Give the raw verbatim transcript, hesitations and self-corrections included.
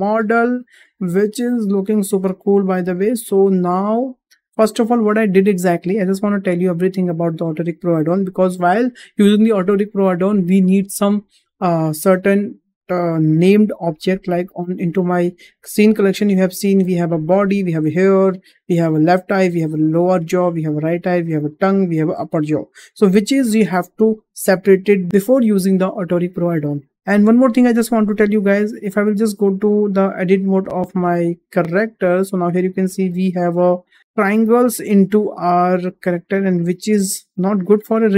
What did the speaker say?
model which is looking super cool, by the way. So now first of all, what I did exactly, I just want to tell you everything about the Autorik Pro add-on, because while using the Autorik Pro add-on, we need some uh, certain uh, named object. Like on into my scene collection, you have seen we have a body, we have a hair, we have a left eye, we have a lower jaw, we have a right eye, we have a tongue, we have an upper jaw. So which is you have to separate it before using the Autorik Pro add-on. And one more thing I just want to tell you guys, if I will just go to the edit mode of my character, so now here you can see we have a triangles into our character, and which is not good for a